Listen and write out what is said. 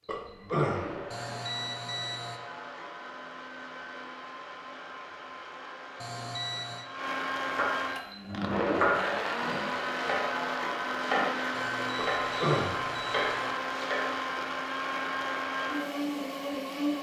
(no speech)